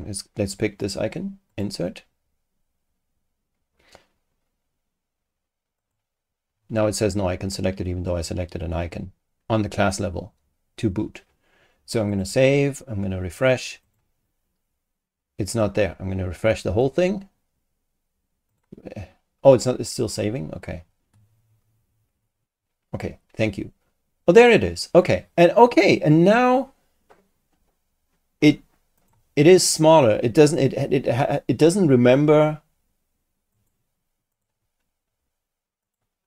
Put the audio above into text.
Let's pick this icon, insert. Now it says no icon selected, even though I selected an icon on the class level to boot. So I'm going to save, I'm going to refresh. It's not there. I'm going to refresh the whole thing. Oh, it's not, it's still saving. Okay. Okay, thank you. Oh, there it is. Okay. And now it is smaller. It doesn't remember.